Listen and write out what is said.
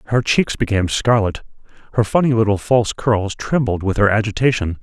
Her cheeks became scarlet. Her funny little false curls trembled with her agitation.